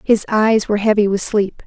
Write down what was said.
His eyes were heavy with sleep.